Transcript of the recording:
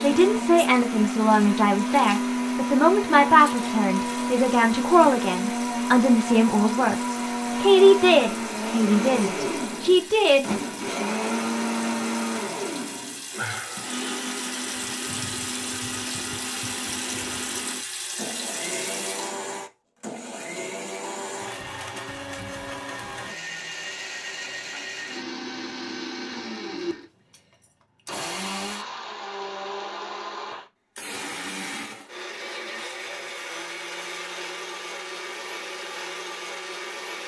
They didn't say anything so long as I was there, but the moment my back was turned, they began to quarrel again, and in the same old words. Katie did. Katie didn't. She did.